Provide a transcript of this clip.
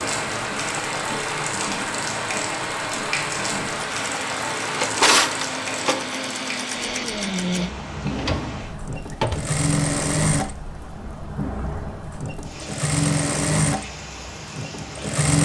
(no speech)